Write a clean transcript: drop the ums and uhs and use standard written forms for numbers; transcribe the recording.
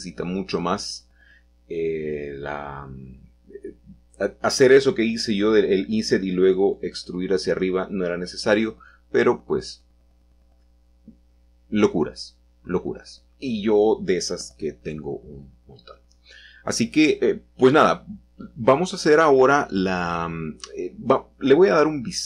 necesita mucho más hacer eso que hice yo del inset y luego extruir hacia arriba no era necesario, pero pues locuras. Y yo de esas que tengo un montón. Así que, pues nada, vamos a hacer ahora le voy a dar un vistazo